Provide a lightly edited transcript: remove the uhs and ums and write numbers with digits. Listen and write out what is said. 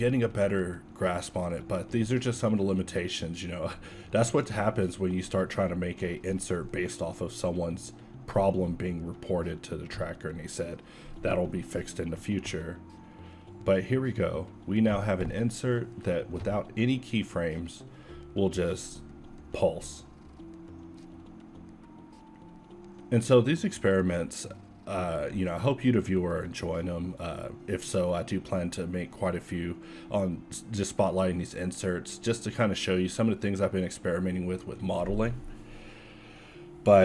getting a better grasp on it, but these are just some of the limitations, you know. That's what happens when you start trying to make a insert based off of someone's problem being reported to the tracker, and they said that'll be fixed in the future. But here we go. We now have an insert that without any keyframes will just pulse. And so these experiments, you know, I hope you, the viewer, are enjoying them. If so, I do plan to make quite a few on just spotlighting these inserts, just to kind of show you some of the things I've been experimenting with modeling. But